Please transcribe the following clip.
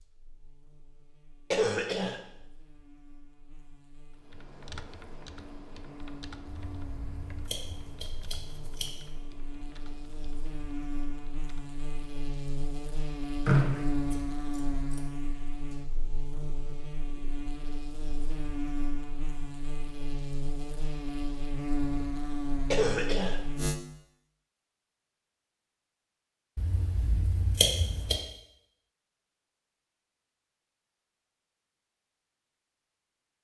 (no speech)